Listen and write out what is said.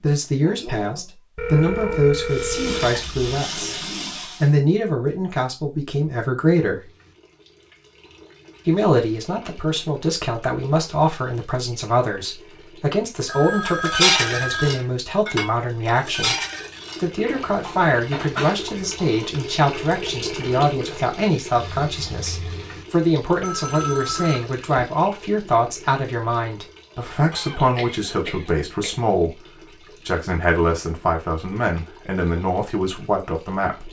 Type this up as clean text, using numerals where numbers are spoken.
that as the years passed, the number of those who had seen Christ grew less, and the need of a written gospel became ever greater. Humility is not the personal discount that we must offer in the presence of others, against this old interpretation that has been a most healthy modern reaction. If the theater caught fire, you could rush to the stage and shout directions to the audience without any self-consciousness, for the importance of what you were saying would drive all fear thoughts out of your mind. The facts upon which his hopes were based were small. Jackson had less than 5,000 men, and in the north he was wiped off the map.